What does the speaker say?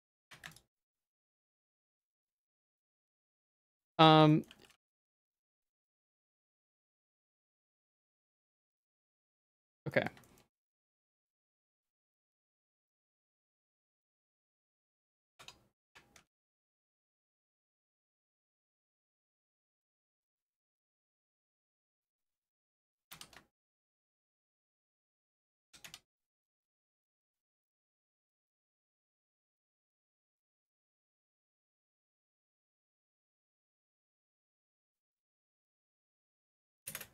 Okay.